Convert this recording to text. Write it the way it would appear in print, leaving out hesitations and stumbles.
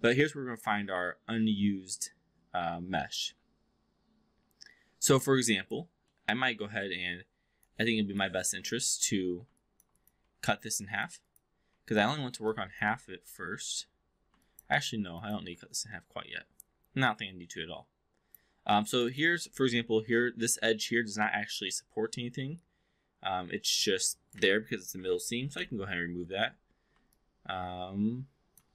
But here's where we're going to find our unused mesh. So for example, I might go ahead and I think it'd be my best interest to cut this in half, because I only want to work on half of it first. Actually, no, I don't need to cut this in half quite yet. I don't think I need to at all. So here's, for example, here, this edge here does not actually support anything. It's just there because it's the middle seam, so I can go ahead and remove that.